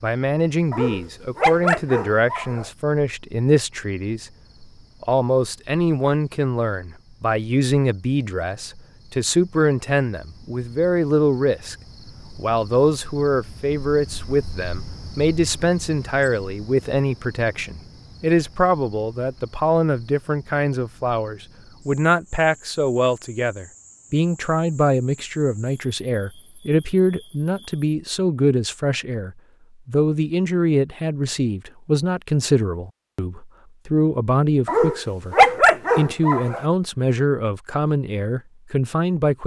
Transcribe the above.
By managing bees according to the directions furnished in this treatise, almost anyone can learn, by using a bee dress, to superintend them with very little risk, while those who are favorites with them may dispense entirely with any protection. It is probable that the pollen of different kinds of flowers would not pack so well together. Being tried by a mixture of nitrous air, it appeared not to be so good as fresh air, though the injury it had received was not considerable. Through a body of quicksilver into an ounce measure of common air confined by